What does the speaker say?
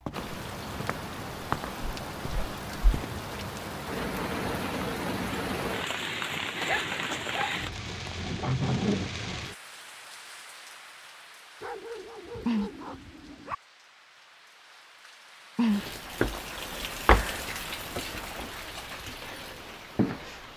(no speech)